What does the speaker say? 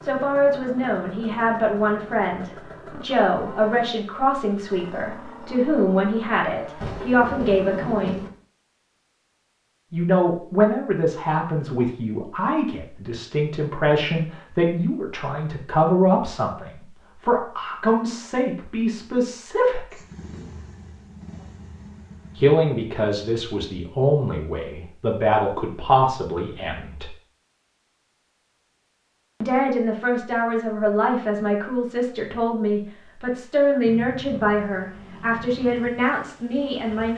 So far as was known, he had but one friend, Joe, a wretched crossing sweeper, to whom, when he had it, he often gave a coin. You know, whenever this happens with you, I get the distinct impression that you are trying to cover up something. For Occam's sake, be specific. Killing because this was the only way the battle could possibly end. Dead in the first hours of her life, as my cruel sister told me, but sternly nurtured by her, after she had renounced me and my